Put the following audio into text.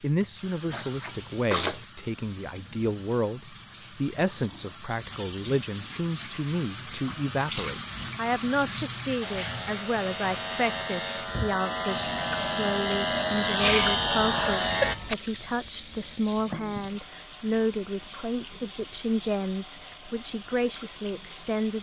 In this universalistic way of taking the ideal world, the essence of practical religion seems to me to evaporate. I have not succeeded as well as I expected, he answered, slowly and wavered pulses, as he touched the small hand loaded with quaint Egyptian gems, which she graciously extended